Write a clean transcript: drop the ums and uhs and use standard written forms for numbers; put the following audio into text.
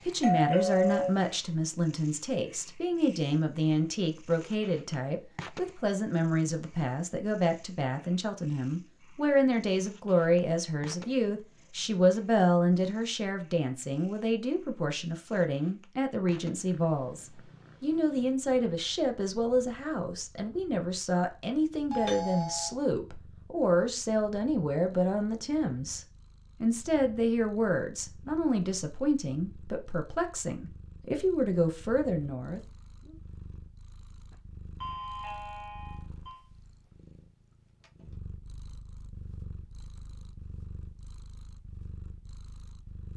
Kitchen matters are not much to Miss Linton's taste, being a dame of the antique brocaded type, with pleasant memories of the past that go back to Bath and Cheltenham, where in their days of glory as hers of youth, she was a belle and did her share of dancing with a due proportion of flirting at the Regency balls. You know the inside of a ship as well as a house, and we never saw anything better than the sloop, or sailed anywhere but on the Thames. Instead, they hear words, not only disappointing, but perplexing. If you were to go further north...